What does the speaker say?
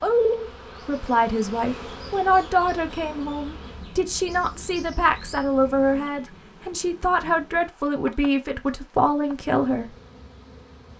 "Oh," replied his wife, "when our daughter came home, did she not see the pack saddle over her head, and she thought how dreadful it would be if it were to fall and kill her."